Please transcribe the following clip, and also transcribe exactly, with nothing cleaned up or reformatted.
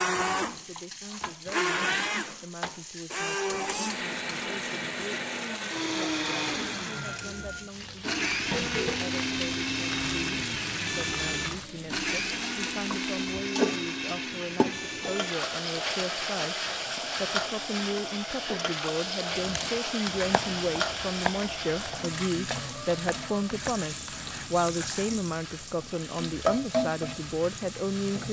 The difference is very big. The marking tool is more powerful and it can easily break through rough ground. We have run that long run before at a thirty foot speed, but now looking at it, we find it on way raised after a night's exposure under a clear sky. But the cotton wool on top of the board had gained fourteen grains in weight from the moisture, or dew, that had formed upon it, while the same amount of cotton on the underside of the board had only increased